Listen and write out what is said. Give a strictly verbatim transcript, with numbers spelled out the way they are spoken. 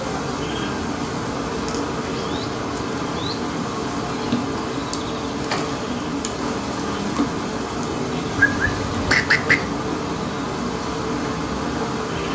(no speech)